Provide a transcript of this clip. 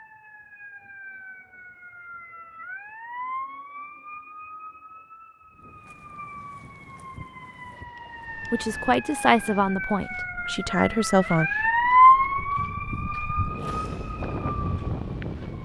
which is quite decisive on the point. She tied herself on.